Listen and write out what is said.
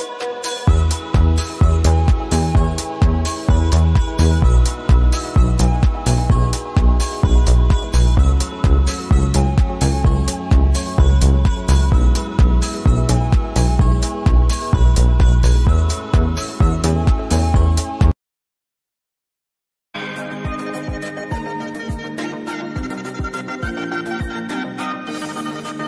(no speech)